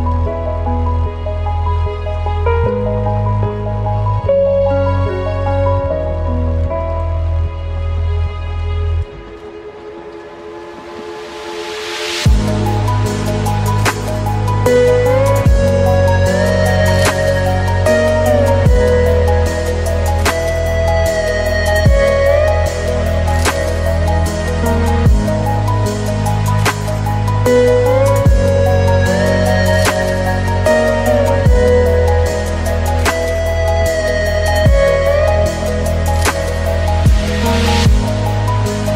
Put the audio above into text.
(no speech)